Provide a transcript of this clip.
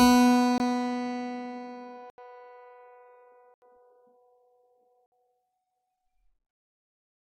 (no speech)